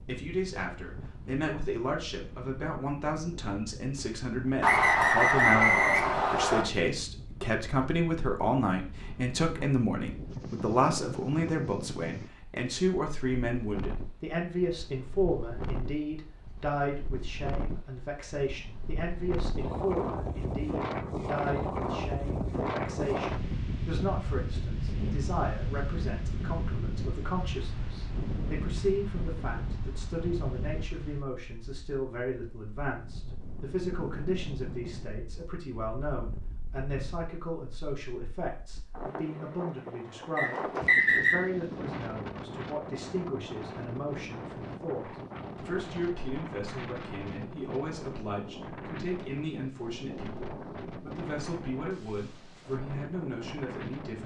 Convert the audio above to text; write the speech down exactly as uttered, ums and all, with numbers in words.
A few days after, they met with a large ship of about one thousand tons and six hundred men, called the Malin, which they chased, kept company with her all night, and took in the morning, with the loss of only their boatswain and two or three men wounded. The envious informer, indeed, died with shame and vexation. The envious informer, indeed, died with shame and vexation. Does not, for instance, desire represent a complement of the consciousness? They proceed from the fact that studies on the nature of the emotions are still very little advanced. The physical conditions of these states are pretty well known, and their psychical and social effects have been abundantly described, but very little is known as to what distinguishes an emotion from thought. The first European vessel that came in, he always obliged to take in the unfortunate people, let the vessel be what it would, for he had no notion of any difference